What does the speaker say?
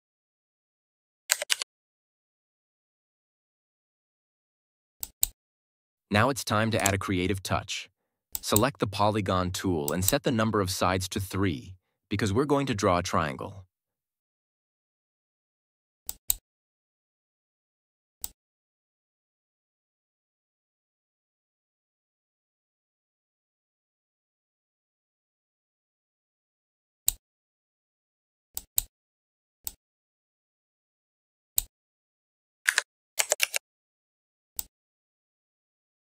Now it's time to add a creative touch. Select the Polygon tool and set the number of sides to 3, because we're going to draw a triangle.